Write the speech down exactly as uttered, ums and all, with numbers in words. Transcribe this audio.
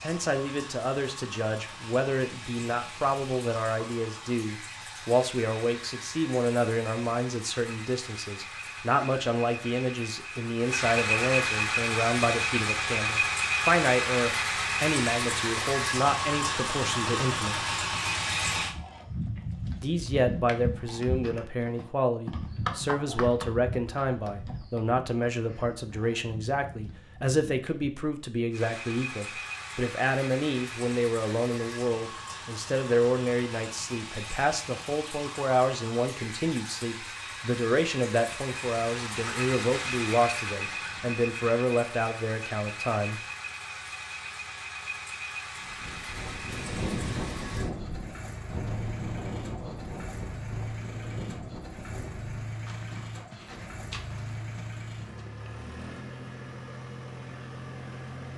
Hence I leave it to others to judge whether it be not probable that our ideas do, whilst we are awake, succeed one another in our minds at certain distances, not much unlike the images in the inside of a lantern turned round by the heat of a candle. Finite, or any magnitude, holds not any proportion to infinite. These yet, by their presumed and apparent equality, serve as well to reckon time by, though not to measure the parts of duration exactly, as if they could be proved to be exactly equal. But if Adam and Eve, when they were alone in the world, instead of their ordinary night's sleep, had passed the whole twenty-four hours in one continued sleep, the duration of that twenty-four hours had been irrevocably lost to them, and been forever left out of their account of time.